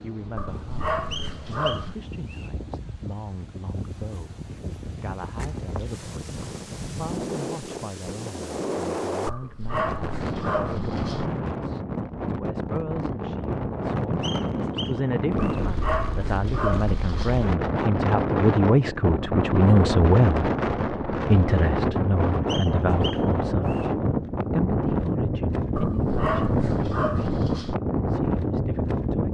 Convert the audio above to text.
You remember how, in Christian times, long, long ago, Galahad and other boys passed and watched by their own long mountains where spurs and shields. It was in a different time that our little American friend came to have the woody waistcoat which we know so well. Interest, known and devout for such, can be the origin and invention of seems difficult to